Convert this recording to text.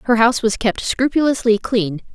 Her house was kept scrupulously clean,